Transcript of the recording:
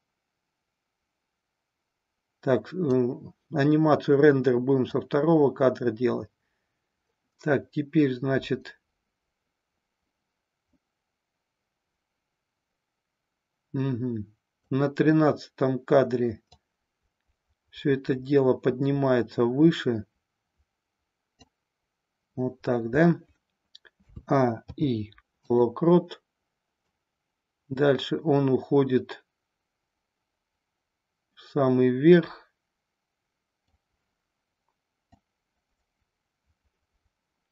Так, анимацию рендер будем со второго кадра делать. Так, теперь, значит, на 13-м кадре все это дело поднимается выше. Вот так, да? И локрот. Дальше он уходит в самый верх.